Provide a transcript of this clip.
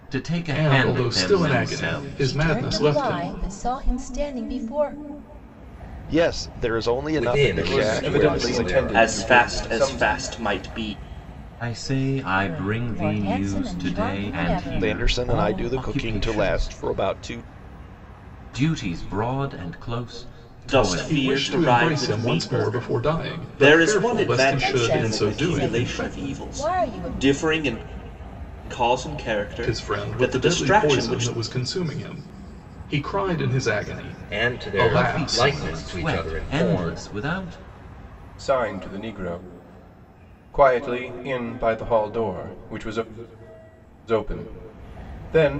to take a hand although still in agony, his madness left him. And saw him standing before her. Yes, there is only enough in the shack as fast might be. I say I bring thee news today and here. Anderson and I do the cooking to last for about 2 duties broad and close. Dost fear to embrace him once more before dying? There is one advantage in so doing. Accumulation of evils, differing in cause and character. His friend with the deadly poison that was consuming him. He cried in his agony, and to their likeness to each other in form, without signed to the Negro. Quietly in by the hall door, which was open. Then